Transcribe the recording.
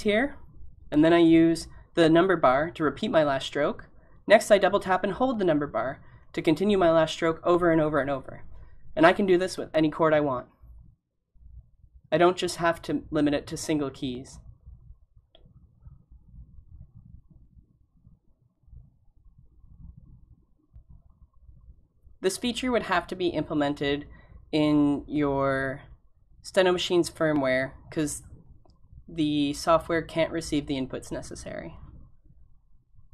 here, and then I use the number bar to repeat my last stroke. Next, I double tap and hold the number bar to continue my last stroke over and over and over. And I can do this with any chord I want. I don't just have to limit it to single keys. This feature would have to be implemented in your Steno Machine's firmware because the software can't receive the inputs necessary.